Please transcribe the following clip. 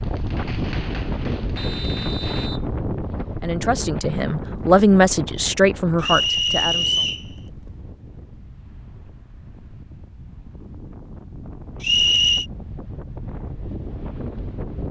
and entrusting to him loving messages straight from her heart to Adam Salter.